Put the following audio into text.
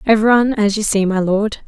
Everyone, as you see, my lord,